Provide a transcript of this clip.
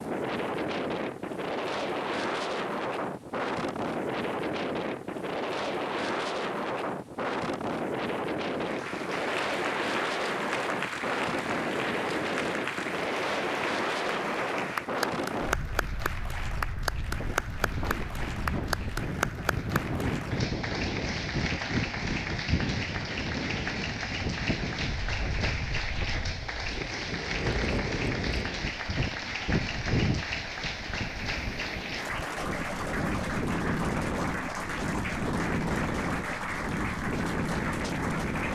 (no speech)